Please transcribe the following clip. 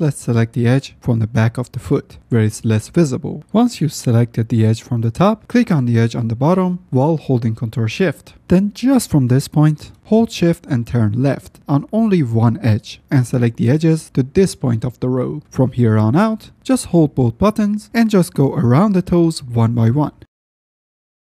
Let's select the edge from the back of the foot, where it's less visible. Once you've selected the edge from the top, click on the edge on the bottom while holding Ctrl Shift. Then just from this point, hold Shift and turn left on only one edge and select the edges to this point of the row. From here on out, just hold both buttons and just go around the toes one by one.